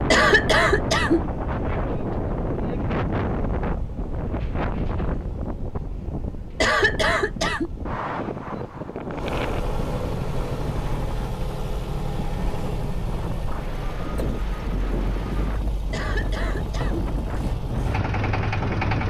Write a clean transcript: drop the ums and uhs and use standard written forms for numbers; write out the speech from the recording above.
(no speech)